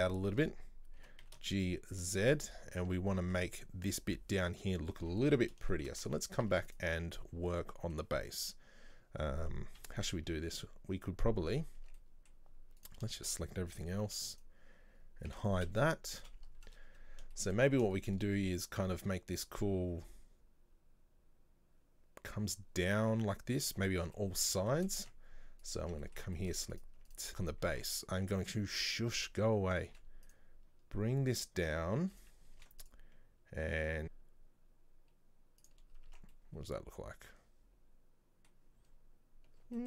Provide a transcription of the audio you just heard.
out a little bit, GZ, and we want to make this bit down here look a little bit prettier. So let's come back and work on the base. How should we do this? We could probably, let's just select everything else and hide that. So maybe what we can do is kind of make this cool, comes down like this, maybe on all sides. So I'm going to come here, select on the base. I'm going to shush, go away. Bring this down, and what does that look like?